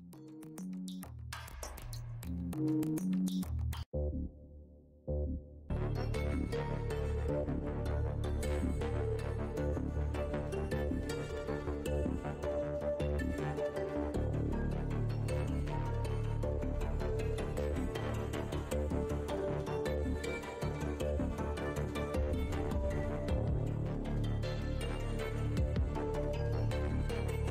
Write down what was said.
(no speech)